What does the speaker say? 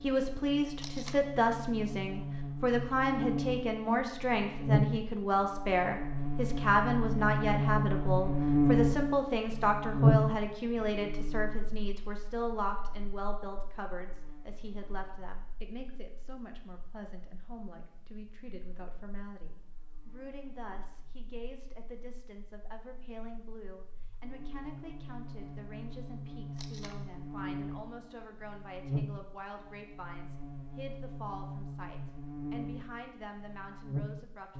He was pleased to sit thus musing, for the climb had taken more strength than he could well spare. His cabin was not yet habitable, for the simple things Dr. Hoyle had accumulated to serve his needs were still locked in well-built cupboards, as he had left them. It makes it so much more pleasant and homelike to be treated without formality. Brooding thus, he gazed at the distance of ever-paling blue, and mechanically counted the ranges and peaks below him. Blind and almost overgrown by a tangle of wild grapevines, hid the fall from sight, and behind them the mountain rose abrupt